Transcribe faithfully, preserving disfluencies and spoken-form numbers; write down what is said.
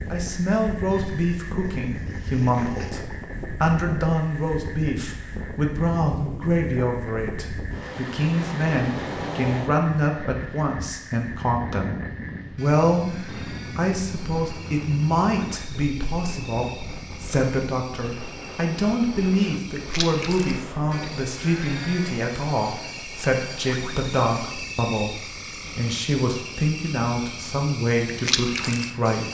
"I smell roast beef cooking," he mumbled. "Underdone roast beef, with brown gravy over it." The King's men came running up at once and caught them. "Well, I suppose it might be possible," said the doctor. "I don't believe the poor booby found the Sleeping Beauty at all," said Jip the dog. And she was thinking out some way to put things right.